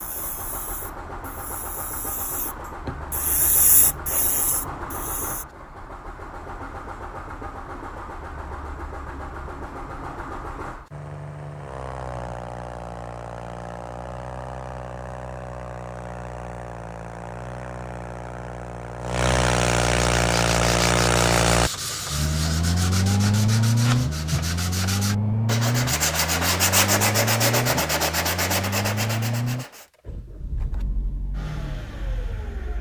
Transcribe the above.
(no speech)